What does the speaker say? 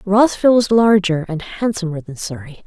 Ross feels larger and handsomer than Surrey.